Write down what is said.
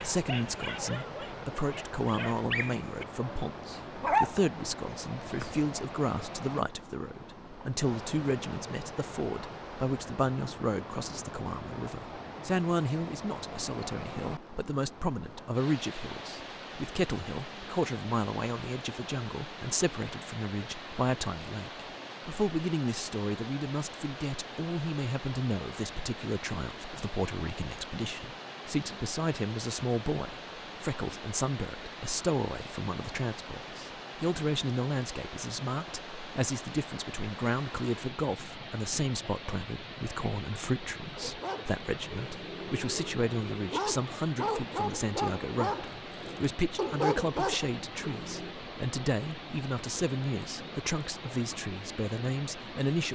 2nd Wisconsin approached Coamo along the main road from Ponce, the 3rd Wisconsin through fields of grass to the right of the road, until the 2 regiments met at the ford by which the Banos Road crosses the Coamo River. San Juan Hill is not a solitary hill, but the most prominent of a ridge of hills, with Kettle Hill a quarter of a mile away on the edge of the jungle and separated from the ridge by a tiny lake. Before beginning this story, the reader must forget all he may happen to know of this particular triumph of the Puerto Rican expedition. Seated beside him was a small boy, freckled and sunburned, a stowaway from one of the transports. The alteration in the landscape is as marked as is the difference between ground cleared for golf and the same spot planted with corn and fruit trees. That regiment, which was situated on the ridge some 100 feet from the Santiago Road, was pitched under a clump of shade trees, and today, even after 7 years, the trunks of these trees bear the names and initials